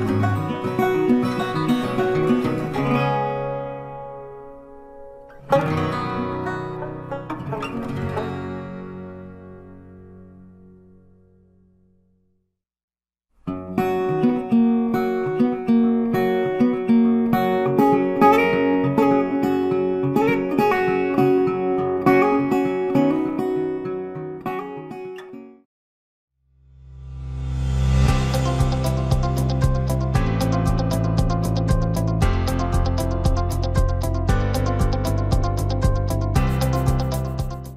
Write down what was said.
(no speech)